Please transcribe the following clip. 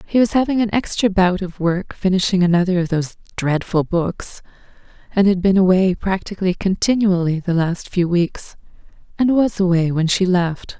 He was having an extra bout of work, finishing another of those dreadful books, and had been away practically continually the last few weeks, and was away when she left.